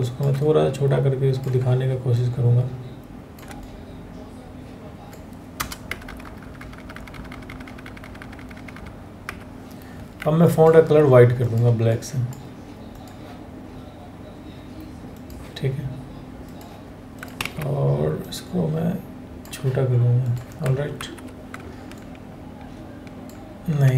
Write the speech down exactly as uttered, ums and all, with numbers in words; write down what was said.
उसको मैं थोड़ा छोटा करके इसको दिखाने का कोशिश करूँगा। अब मैं फ़ॉन्ट का कलर वाइट कर दूँगा ब्लैक से, ठीक है, और इसको मैं छोटा कर लूँगा। ऑलराइट, नहीं